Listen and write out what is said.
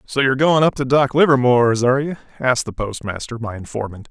"So you're going up to Doc Livermore's, are you?" asked the postmaster, my informant.